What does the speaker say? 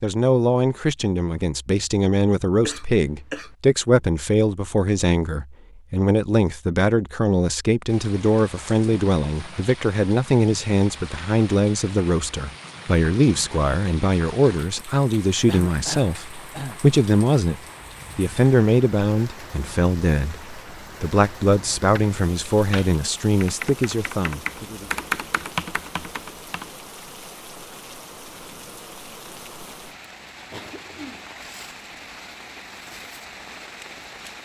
There's no law in Christendom against basting a man with a roast pig. Dick's weapon failed before his anger, and when at length the battered colonel escaped into the door of a friendly dwelling, the victor had nothing in his hands but the hind legs of the roaster. "By your leave, squire, and by your orders, I'll do the shooting myself." "Which of them was it?" The offender made a bound and fell dead, the black blood spouting from his forehead in a stream as thick as your thumb.